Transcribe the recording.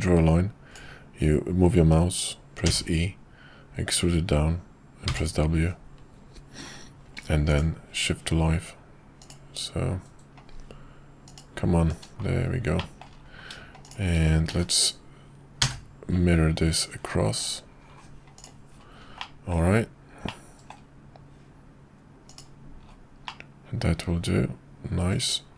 draw a line, you move your mouse, press E, extrude it down, and press W, and then shift to live. So, come on, there we go. And let's mirror this across. Alright. And that will do. Nice.